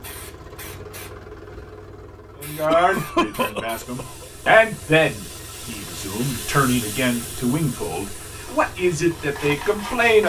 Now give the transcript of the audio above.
Guard, Bascom. And then, he resumed, turning again to Wingfold, what is it that they complain